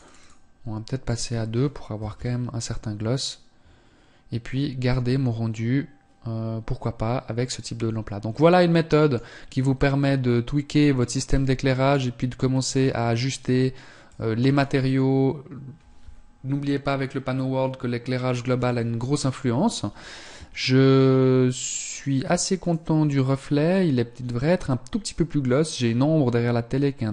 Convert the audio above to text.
On va peut-être passer à 2 pour avoir quand même un certain gloss. Et puis garder mon rendu, pourquoi pas, avec ce type de lampe là. Donc voilà une méthode qui vous permet de tweaker votre système d'éclairage et puis de commencer à ajuster les matériaux. N'oubliez pas avec le panel world que l'éclairage global a une grosse influence. Je suis assez content du reflet, il devrait être un tout petit peu plus gloss. J'ai une ombre derrière la télé qui est